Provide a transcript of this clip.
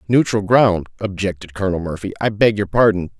Neutral ground, objected Colonel Murphy. I beg your pardon.